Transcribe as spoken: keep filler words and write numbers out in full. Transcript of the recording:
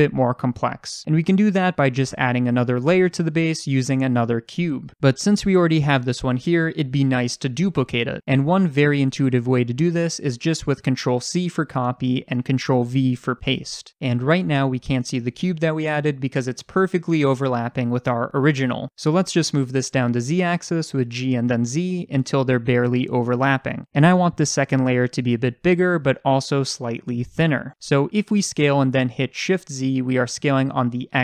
bit more complex. And we can do that by just adding another layer to the base using another cube. But since we already have this one here, it'd be nice to duplicate it. And one very intuitive way to do this is just with control C for copy and control V for paste. And right now we can't see the cube that we added because it's perfectly overlapping with our original. So let's just move this down the Z-axis with G and then Z until they're barely overlapping. And I want the second layer to be a bit bigger, but also slightly thinner. So if we scale and then hit Shift Z, we are scaling on the X